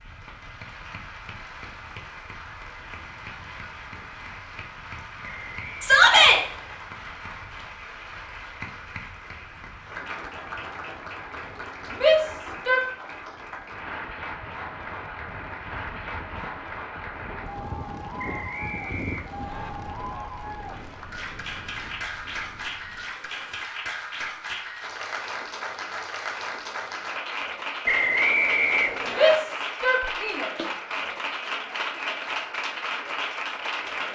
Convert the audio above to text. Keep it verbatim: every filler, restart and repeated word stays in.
Stop it! Mister Mister Peanut.